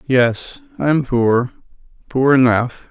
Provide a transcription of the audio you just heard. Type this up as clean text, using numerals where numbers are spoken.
Yes, I'm poor. Poor enough.